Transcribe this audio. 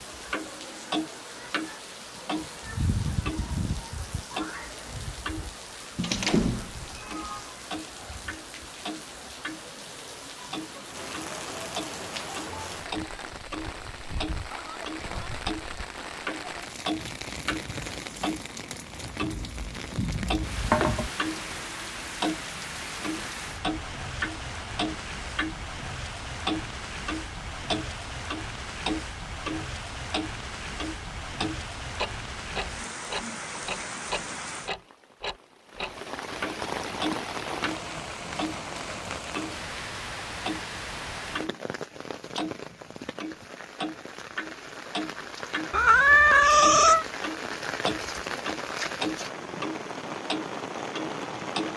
(no speech)